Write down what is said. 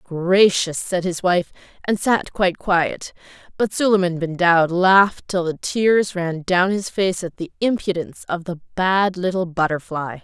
"Gracious," said his wife, and sat quite quiet. But Suleiman bin Daud laughed till the tears ran down his face at the impudence of the bad little butterfly.